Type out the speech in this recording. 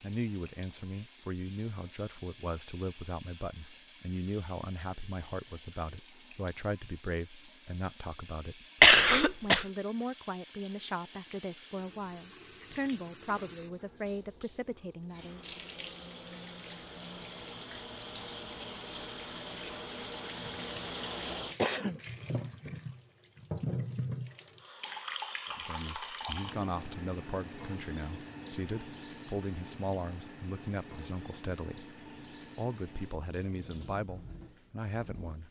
I knew you would answer me, for you knew how dreadful it was to live without my button, and you knew how unhappy my heart was about it, so I tried to be brave and not talk about it. Things went a little more quietly in the shop after this for a while. Turnbull probably was afraid of precipitating matters. From you, and he's gone off to another part of the country now, seated, folding his small arms and looking up at his uncle steadily. All good people had enemies in the Bible, and I haven't one.